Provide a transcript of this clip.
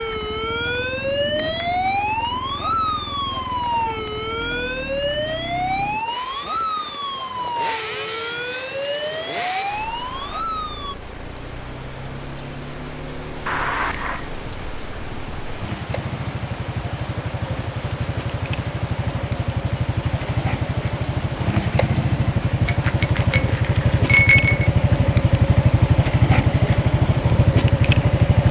(no speech)